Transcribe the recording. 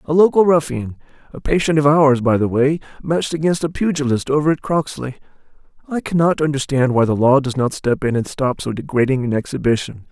A local ruffian, a patient of ours, by the way, matched against a pugilist over at Croxley. I cannot understand why the law does not step in and stop so degrading an exhibition.